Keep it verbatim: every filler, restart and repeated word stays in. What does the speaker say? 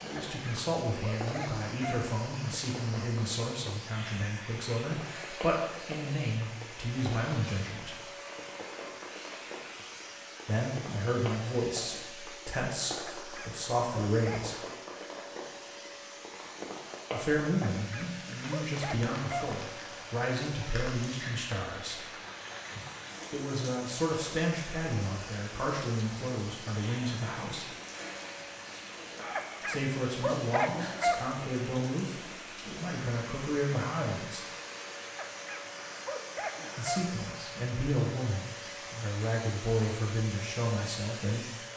Next, to consult with him by etherphone, seeking the hidden source of the contraband quicksilver, but in name to use my own judgment. Then I heard my voice, tense but softly raised. A fair moon, Maiden, a moon just beyond the full, rising to pale the eastern stars. It was a sort of Spanish patio out there, partially enclosed by the wings of the house. Save for its mud walls, its concave dome roof, it might have been a cookery of the Highlands. The sequins, and be a woman, or a ragged boy forbidden to show myself in,